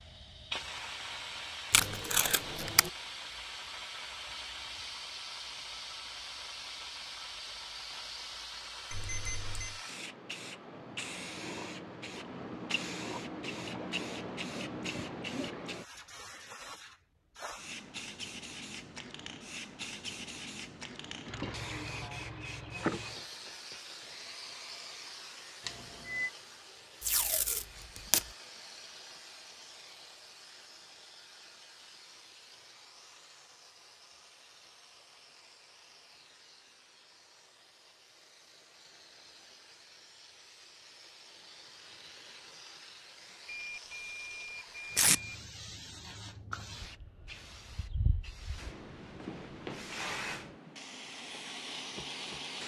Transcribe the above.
(no speech)